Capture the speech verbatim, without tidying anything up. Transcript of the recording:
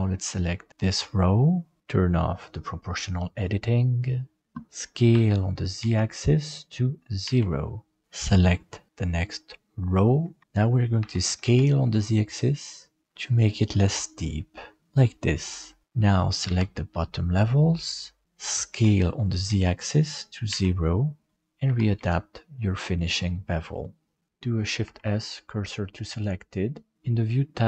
let's select this row, turn off the proportional editing, scale on the z-axis to zero. Select the next row. Now we're going to scale on the z-axis to make it less steep, like this. Now select the bottom levels, scale on the z-axis to zero, and readapt your finishing bevel. Do a Shift S cursor to selected. In the View tab,